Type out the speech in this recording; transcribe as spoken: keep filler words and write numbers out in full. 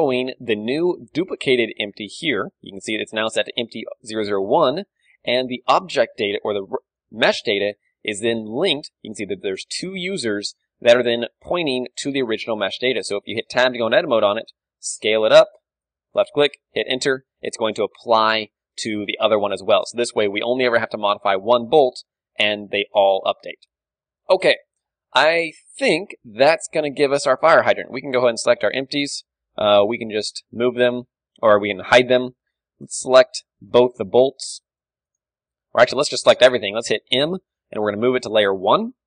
showing the new duplicated empty here. You can see it's now set to empty zero zero one, and the object data or the mesh data is then linked. You can see that there's two users that are then pointing to the original mesh data. So if you hit tab to go in edit mode on it, scale it up, left click, hit enter, it's going to apply to the other one as well. So this way we only ever have to modify one bolt and they all update. Okay, I think that's going to give us our fire hydrant. We can go ahead and select our empties. Uh, we can just move them, or we can hide them. Let's select both the bolts. Or actually, let's just select everything. Let's hit M, and we're going to move it to layer one.